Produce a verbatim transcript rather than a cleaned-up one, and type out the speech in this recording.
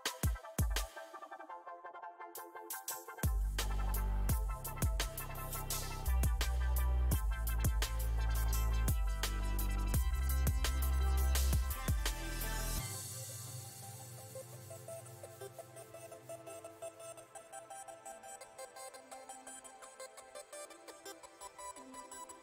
(no speech)